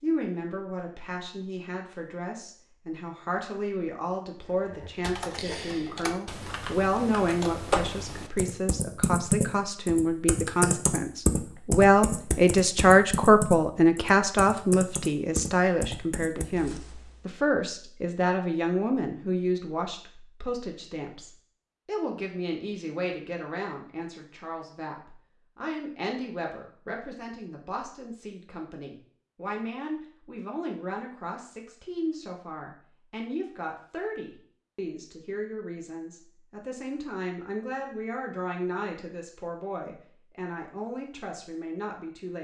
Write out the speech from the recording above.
You remember what a passion he had for dress, and how heartily we all deplored the chance of his being colonel, well knowing what precious caprices of costly costume would be the consequence. Well, a discharged corporal in a cast-off mufti is stylish compared to him. The first is that of a young woman who used washed postage stamps. "It will give me an easy way to get around," answered Charles Vapp. "I am Andy Weber, representing the Boston Seed Company. Why, man, we've only run across 16 so far, and you've got 30. Pleased to hear your reasons. At the same time, I'm glad we are drawing nigh to this poor boy, and I only trust we may not be too late.